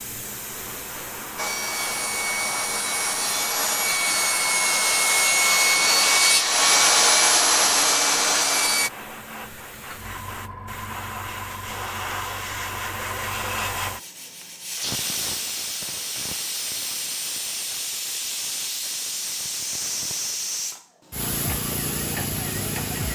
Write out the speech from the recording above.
(no speech)